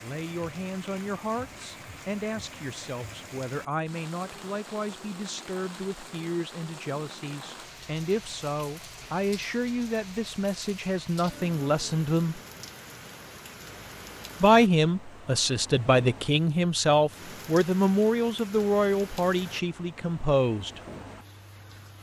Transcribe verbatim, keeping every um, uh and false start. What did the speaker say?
Lay your hands on your hearts, and ask yourselves whether I may not likewise be disturbed with fears and jealousies, and if so, I assure you that this message has nothing lessened them. By him, assisted by the king himself, were the memorials of the royal party chiefly composed.